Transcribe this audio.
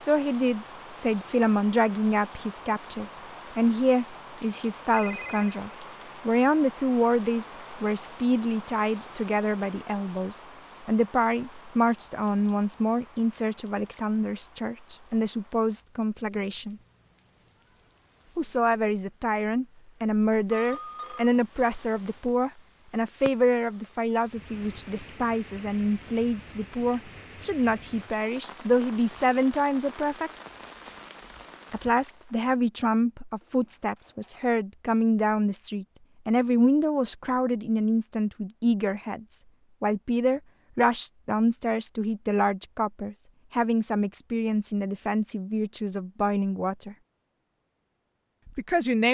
"So he did," said Philammon, dragging up his captive, "and here is his fellow scoundrel." Whereon the two worthies were speedily tied together by the elbows, and the party marched on once more in search of Alexander's church and the supposed conflagration. "Whosoever is a tyrant, and a murderer, and an oppressor of the poor, and a favourer of the philosophy which despises and enslaves the poor, should not he perish, though he be 7 times a prefect?" At last the heavy tramp of footsteps was heard coming down the street, and every window was crowded in an instant with eager heads, while Peter rushed downstairs to hit the large coppers, having some experience in the defensive virtues of boiling water. "Because you name